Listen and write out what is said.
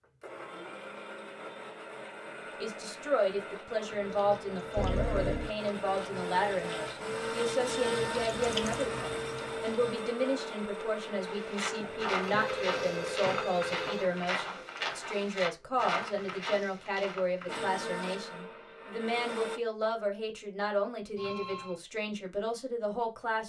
is destroyed if the pleasure involved in the former or the pain involved in the latter emotion be associated with the idea of another cause, and will be diminished in proportion as we conceive Peter not to have been the sole cause of either emotion. The stranger as cause, under the general category of the class or nation, the man will feel love or hatred not only to the individual stranger, but also to the whole class